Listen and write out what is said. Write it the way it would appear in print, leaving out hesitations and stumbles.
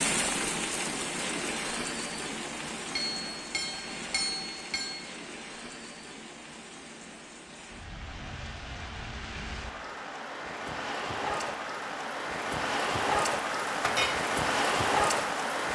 (no speech)